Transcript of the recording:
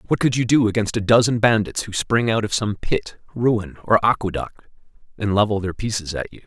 What could you do against a dozen bandits who spring out of some pit, ruin, or aqueduct and level their pieces at you?